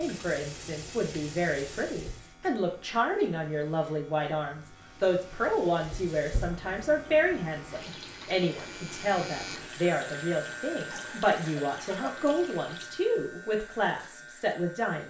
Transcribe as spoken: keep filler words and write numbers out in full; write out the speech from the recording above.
for instance, would be very pretty, and look charming on your lovely white arms. Those pearl ones you wear sometimes are very handsome. Anyone could tell that they are the real thing. But you ought to have gold ones, too, with clasps set with diamonds.